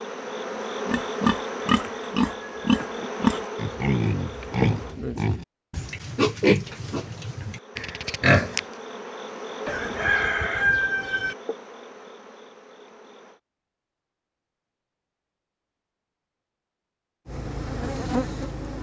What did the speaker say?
(no speech)